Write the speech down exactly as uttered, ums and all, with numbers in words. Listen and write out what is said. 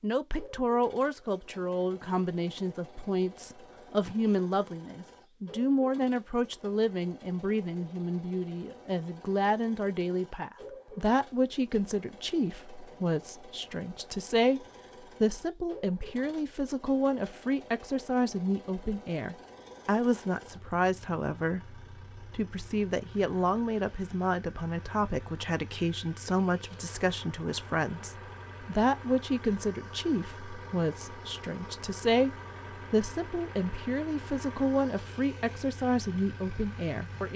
no pictorial or sculptural combinations of points of human loveliness do more than approach the living and breathing human beauty as it gladdens our daily path. That which he considered chief was, strange to say, the simple and purely physical one of free exercise in the open air. I was not surprised, however, to perceive that he had long made up his mind upon a topic which had occasioned so much of discussion to his friends. That which he considered chief was, strange to say, the simple and purely physical one of free exercise in the open air.